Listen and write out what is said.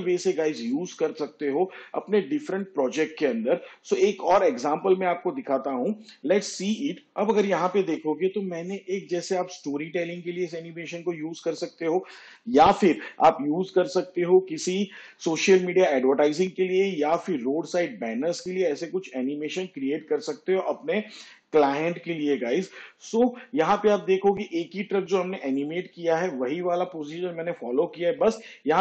वे से guys use कर सकते हो अपने डिफरेंट प्रोजेक्ट के अंदर। सो एक और एग्जांपल मैं आपको दिखाता हूं, लेट्स सी इट। अब अगर यहाँ पे देखोगे तो मैंने एक, जैसे आप स्टोरी टेलिंग के लिए इस एनिमेशन को यूज कर सकते हो, या फिर आप यूज कर सकते हो किसी सोशल मीडिया एडवर्टाइजिंग के लिए, या फिर रोड साइड बैनर्स के लिए, ऐसे कुछ एनिमेशन क्रिएट कर सकते हो अपने क्लाइंट के लिए गाइज। सो यहाँ पे आप देखोगे एक ही ट्रक जो हमने एनिमेट किया है वही वाला प्रोसीजर मैंने फॉलो किया है, बस यहाँ